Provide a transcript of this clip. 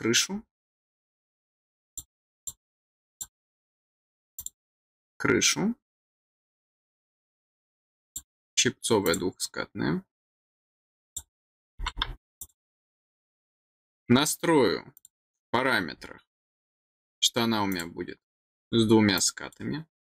крышу. Крышу. Щипцовая двухскатная. Настрою в параметрах, что она у меня будет с 2 скатами.